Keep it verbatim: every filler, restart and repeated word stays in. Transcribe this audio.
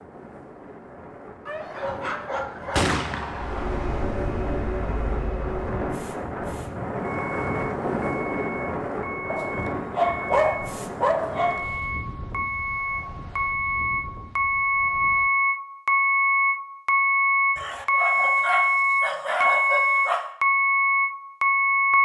(no speech)